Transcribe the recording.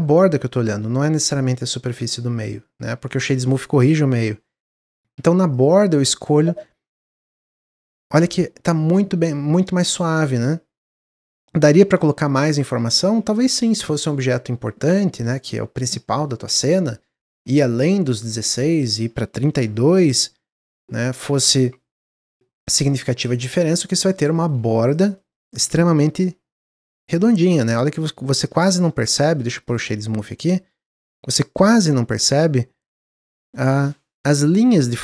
a borda que eu tô olhando, não é necessariamente a superfície do meio, né? Porque o Shade Smooth corrige o meio. Então na borda eu escolho... Olha que tá muito mais suave, né? Daria para colocar mais informação? Talvez sim, se fosse um objeto importante, né? Que é o principal da tua cena, ir além dos 16, ir para 32, né? Fosse significativa diferença, que você vai ter uma borda extremamente redondinha, né? Olha que você quase não percebe, deixa eu pôr o Shade Smooth aqui, você quase não percebe as linhas de